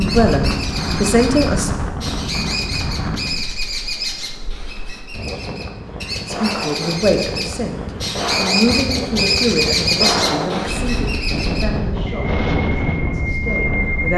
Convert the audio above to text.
Dweller, presenting us. It's been called the wake of scent, and moving through the fluid at a velocity that exceeded that of the shock.